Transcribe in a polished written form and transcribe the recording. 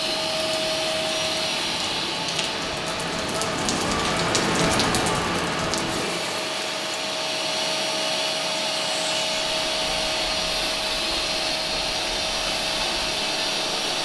(no speech)